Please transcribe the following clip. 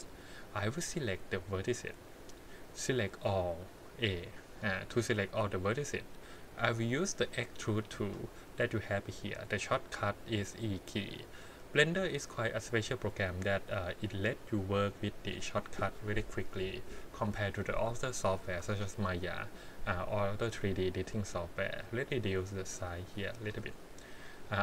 I will select the vertices. Select all A. To select all the vertices, I will use the extrude tool that you have here. The shortcut is E key. Blender is quite a special program that it lets you work with the shortcut very quickly compared to the other software such as Maya or other 3D editing software. Let me reduce the size here a little bit.